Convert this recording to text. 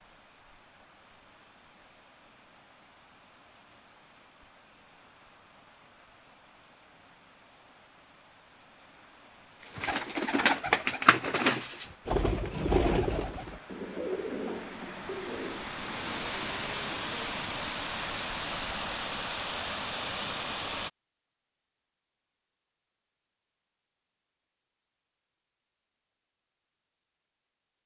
(no speech)